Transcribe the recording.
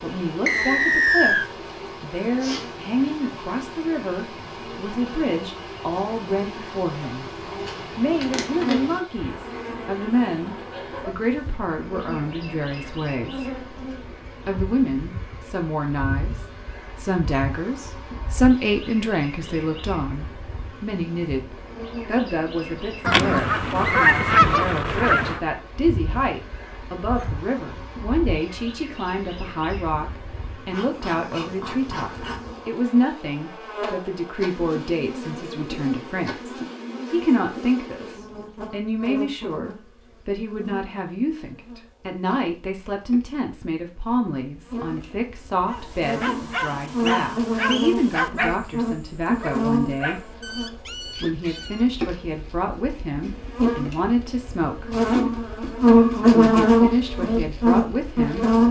But when he looked back at the cliff, there, hanging across the river, was a bridge all ready for him, made of living monkeys. Of the men, the greater part were armed in various ways. Of the women, some wore knives, some daggers, some ate and drank as they looked on, many knitted. Gub-Gub was a bit scared, walking across the narrow bridge at that dizzy height above the river. One day, Chee-Chee climbed up a high rock and looked out over the treetops. It was nothing but the decree board date since his return to France. He cannot think this, and you may be sure that he would not have you think it. At night, they slept in tents made of palm leaves on thick, soft beds of dried grass. They even got the doctor some tobacco one day when he had finished what he had brought with him and wanted to smoke.